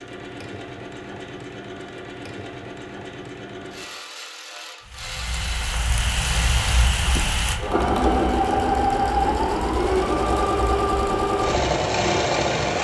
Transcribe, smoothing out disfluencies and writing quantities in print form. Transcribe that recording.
(no speech)